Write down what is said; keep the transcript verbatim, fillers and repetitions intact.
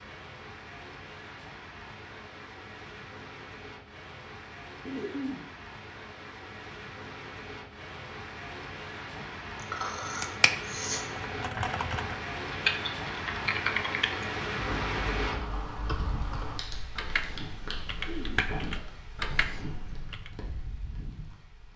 (no speech)